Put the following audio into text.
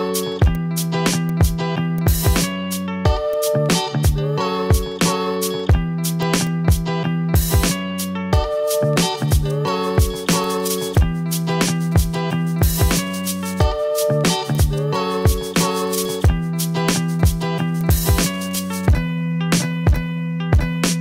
(no speech)